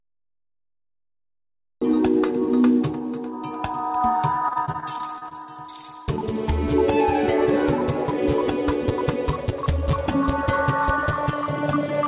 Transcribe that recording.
(no speech)